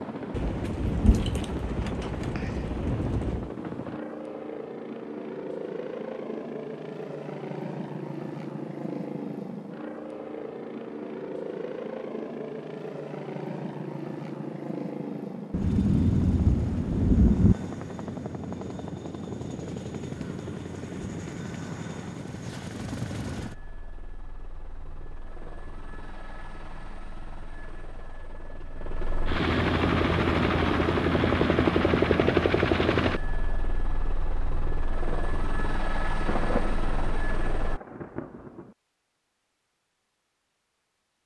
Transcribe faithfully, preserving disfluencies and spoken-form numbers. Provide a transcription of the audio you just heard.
(no speech)